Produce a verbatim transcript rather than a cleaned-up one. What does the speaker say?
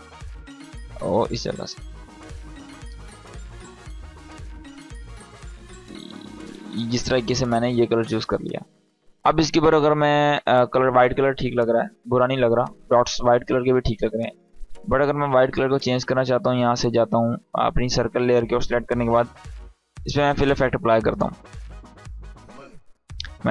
Oh, izlemez. जिस तरीके से मैंने ये कलर चूज कर लिया। अब इसके ऊपर अगर मैं आ, कलर वाइट कलर ठीक लग रहा है, बुरा नहीं लग रहा, डॉट्स वाइट कलर के भी ठीक लग रहे हैं। बट अगर मैं वाइट कलर को चेंज करना चाहता हूँ, यहाँ से जाता हूँ अपनी सर्कल लेयर के और सिलेक्ट करने के बाद इसमें मैं फिल इफेक्ट अप्लाई करता हूँ।